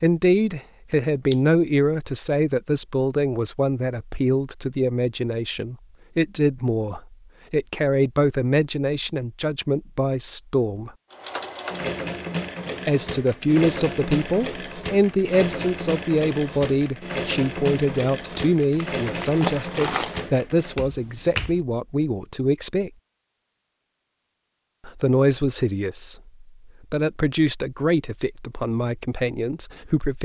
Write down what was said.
Indeed, it had been no error to say that this building was one that appealed to the imagination. It did more. It carried both imagination and judgment by storm. As to the fewness of the people, and the absence of the able-bodied, she pointed out to me with some justice that this was exactly what we ought to expect. The noise was hideous, but it produced a great effect upon my companions, who preferred